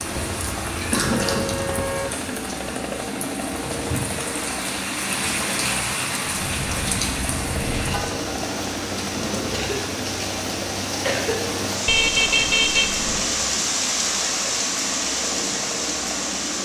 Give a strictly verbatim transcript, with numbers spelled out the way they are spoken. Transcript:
(no speech)